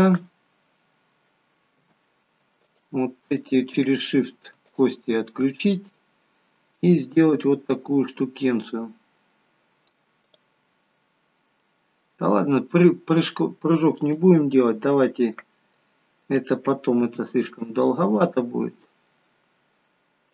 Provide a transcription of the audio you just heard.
вот эти через Shift кости отключить и сделать вот такую штукенцию. Да ладно, прыжок не будем делать, давайте это потом, это слишком долговато будет.